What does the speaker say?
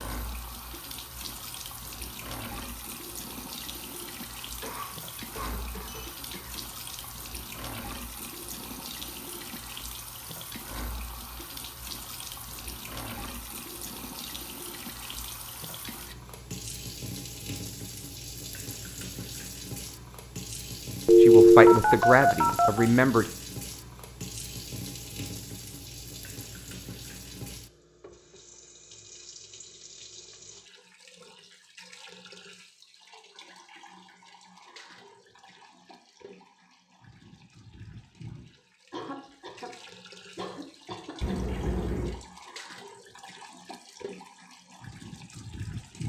She will fight with the gravity of remembered.